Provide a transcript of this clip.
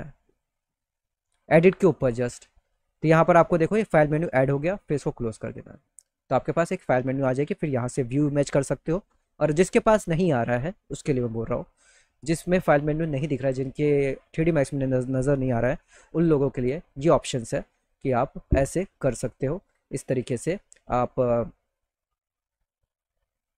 है एडिट के ऊपर जस्ट, तो यहाँ पर आपको देखो ये फाइल मेन्यू ऐड हो गया, फिर इसको क्लोज कर देना है तो आपके पास एक फाइल मेन्यू आ जाएगी। फिर यहाँ से व्यू इमेज कर सकते हो, और जिसके पास नहीं आ रहा है उसके लिए मैं बोल रहा हूँ, जिसमें फाइल मेन्यू नहीं दिख रहा है, जिनके 3D Max में नज़र नहीं आ रहा है, उन लोगों के लिए ये ऑप्शंस है कि आप ऐसे कर सकते हो। इस तरीके से आप